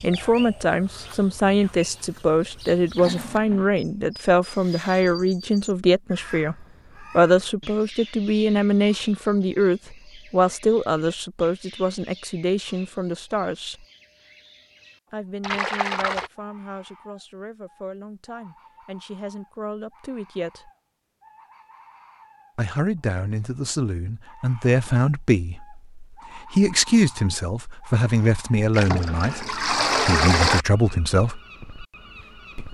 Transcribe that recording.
In former times, some scientists supposed that it was a fine rain that fell from the higher regions of the atmosphere. Others supposed it to be an emanation from the earth, while still others supposed it was an exudation from the stars. I've been measuring by that farmhouse across the river for a long time, and she hasn't crawled up to it yet. I hurried down into the saloon and there found B. He excused himself for having left me alone all night. He needn't have troubled himself.